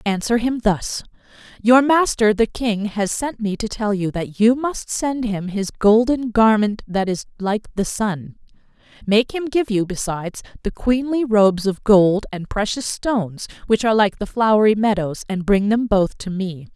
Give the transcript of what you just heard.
Answer him thus: Your master the king has sent me to tell you that you must send him his golden garment that is like the sun. Make him give you, besides, the queenly robes of gold and precious stones, which are like the flowery meadows, and bring them both to me.